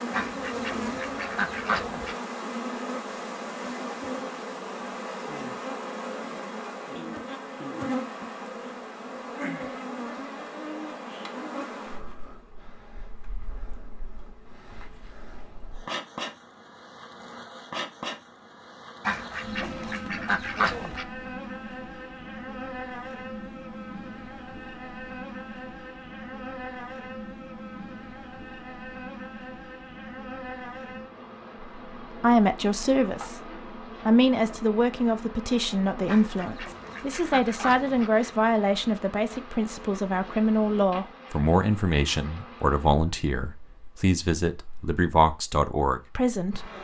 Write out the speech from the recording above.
I am at your service. I mean as to the working of the petition, not the influence. This is a decided and gross violation of the basic principles of our criminal law. For more information or to volunteer, please visit LibriVox.org. Present